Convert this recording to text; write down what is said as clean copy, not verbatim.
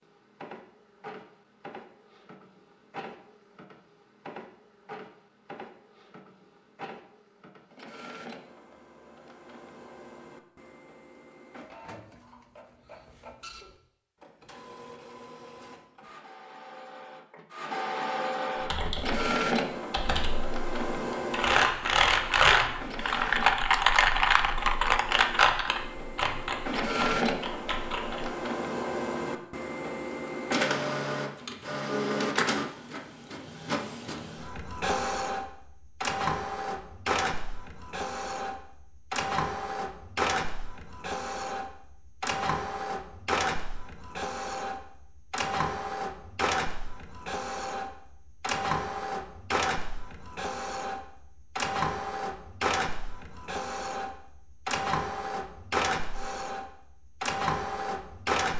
(no speech)